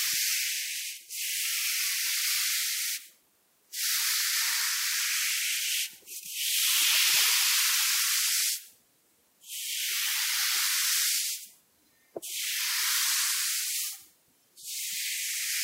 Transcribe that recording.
(no speech)